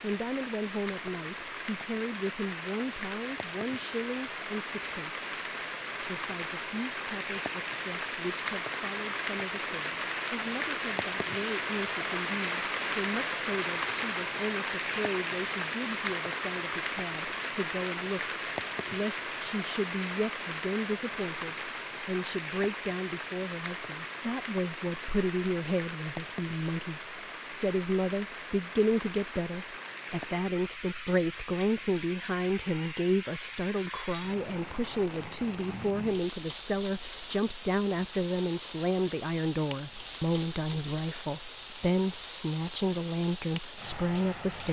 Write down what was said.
When Diamond went home at night, he carried with him 1 pound, 1 shilling, and 6pence, besides a few coppers extra which had followed some of the corn. His mother had got very anxious indeed, so much so that she was almost afraid, when she did hear the sound of his cab, to go and look, lest she should be yet again disappointed, and should break down before her husband. "That was what put it in your head, was it, you monkey?" said his mother, beginning to get better. At that instant Braith, glancing behind him, gave a startled cry, and pushing the 2 before him into the cellar, jumped down after them and slammed the iron door. A moment on his rifle, then snatching the lantern, sprang up the stairs.